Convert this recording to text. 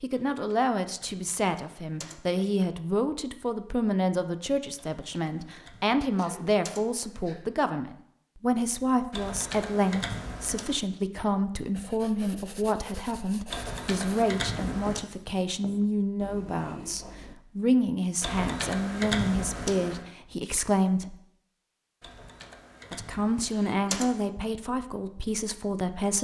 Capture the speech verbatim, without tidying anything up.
He could not allow it to be said of him that he had voted for the permanence of the church establishment, and he must therefore support the government. When his wife was at length sufficiently calm to inform him of what had happened, his rage and mortification knew no bounds. Wringing his hands and wringing his beard, he exclaimed, "But come to an anchor, they paid five gold pieces for their passage,